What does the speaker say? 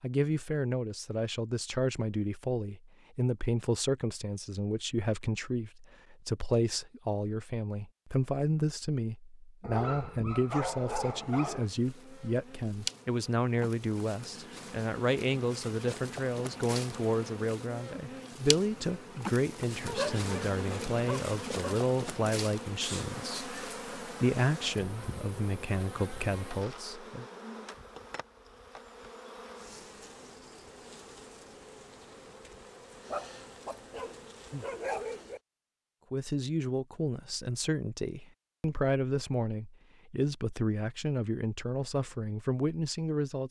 I give you fair notice that I shall discharge my duty fully, in the painful circumstances in which you have contrived to place all your family. Confide this to me now, and give yourself such ease as you yet can. It was now nearly due west, and at right angles to the different trails going towards the Rio Grande. Billy took great interest in the darting play of the little fly-like machines, the action of mechanical catapults, with his usual coolness and certainty. The pride of this morning is but the reaction of your internal suffering from witnessing the results